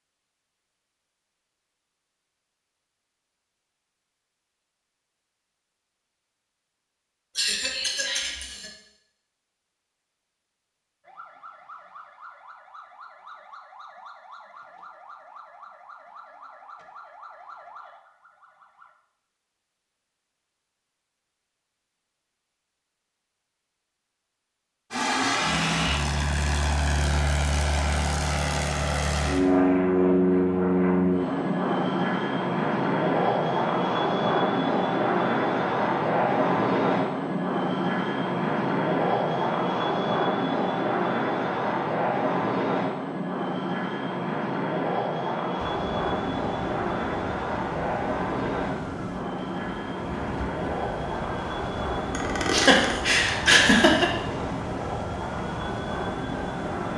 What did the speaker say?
(no speech)